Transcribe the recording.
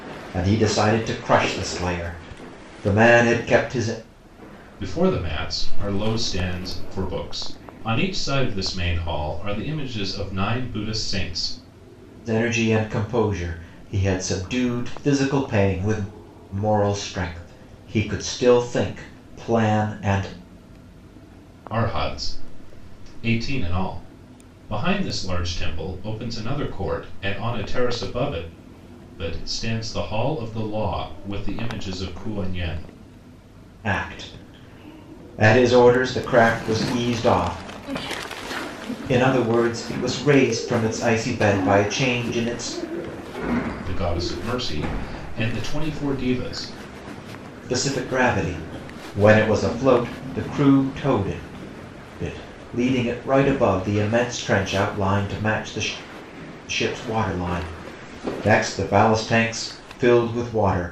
and he decided to crush the slayer. The man had kept his... Before the mats are low stands for books. On each side of this main hall are the images of 9 Buddhist saints. Energy and composure, he had subdued physical pain with moral strength. He could still think, plan, and... Arhats, 18 in all. Behind this large temple opens another court, and on a terrace above it stands the Hall of the Law with the images of Kuan Yin. Act. At his orders, the crack was eased off. In other words, it was raised from its icy bed by a change in its... The Goddess of Mercy and the 24 Devas. Specific gravity. When it was afloat, the crew towed it, leading it right above the immense trench outlined to match the ship's waterline. Next, the ballast tanks filled with water.